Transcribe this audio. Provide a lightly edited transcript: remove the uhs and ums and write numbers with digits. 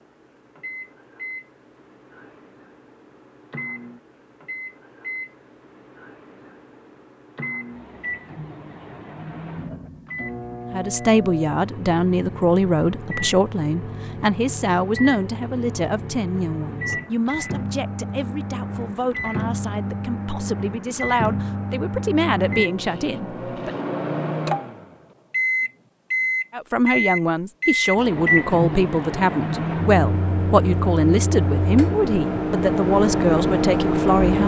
Had a stable yard down near the Crawley Road, up a short lane, and his sow was known to have a litter of 10 young ones. You must object to every doubtful vote on our side that can possibly be disallowed. They were pretty mad at being shut in. Out from her young ones, he surely wouldn't call people that haven't, well, what you'd call enlisted with him, would he? But that the Wallace girls were taking Florrie